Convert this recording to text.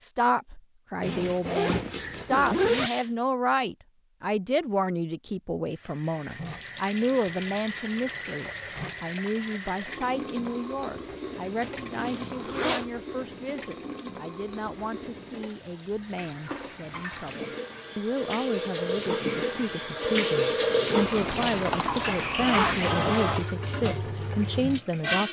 "Stop!" cried the old man. "Stop! You have no right. I did warn you to keep away from Mona. I knew of the Mansion mysteries. I knew you by sight in New York. I recognized you here on your first visit. I did not want to see a good man get in trouble." "You will always have the liberty to speak as you please in it, and to apply what articulate sounds to your ears you think fit, and change them as often as you please."